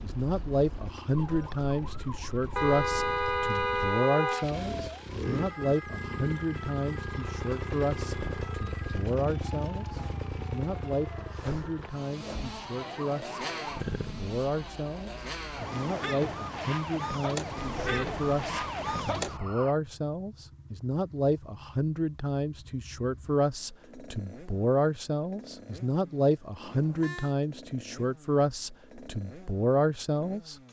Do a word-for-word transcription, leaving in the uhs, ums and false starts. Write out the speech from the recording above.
Is not life a hundred times too short for us to bore ourselves? Is not life a hundred times too short for us to bore ourselves? Is not life a hundred times too short for us to bore ourselves? Is not life a hundred times too short for us to bore ourselves? Is not life a hundred times too short for us to bore ourselves? Is not life a hundred times too short for us to bore ourselves?